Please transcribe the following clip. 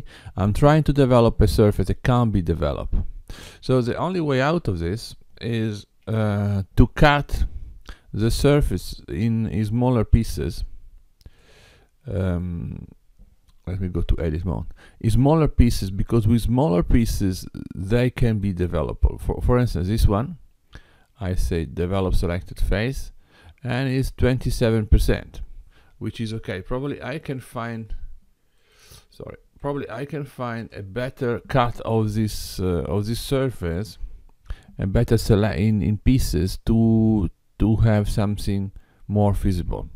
I'm trying to develop a surface that can't be developed. So the only way out of this is to cut the surface in smaller pieces. Let me go to edit mode. In smaller pieces, because with smaller pieces they can be developable. For instance, this one, I say develop selected face, and it's 27%, which is okay. Probably I can find a better cut of this surface and better select in pieces to have something more feasible.